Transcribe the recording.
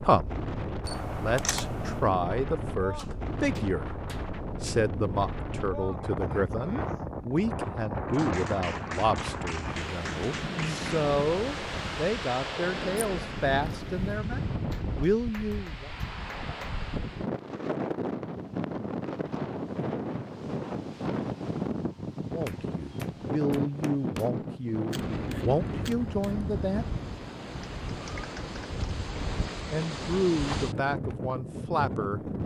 "Come, let's try the first figure," said the Mock Turtle to the Griffin. "We can't do without lobsters, you know." So they got their tails fast in their mouth. "Will you?" "Won't you? Will you? Won't you? Won't you join the dance?" And drew the back of one flapper